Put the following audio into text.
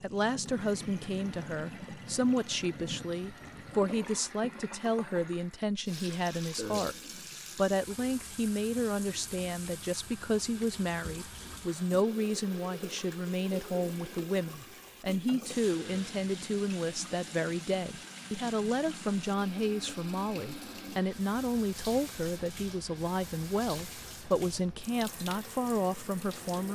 At last her husband came to her, somewhat sheepishly, for he disliked to tell her the intention he had in his heart. But at length he made her understand that just because he was married was no reason why he should remain at home with the women, and he too intended to enlist that very day. He had a letter from John Hayes for Molly, and it not only told her that he was alive and well, but was in camp not far off from her former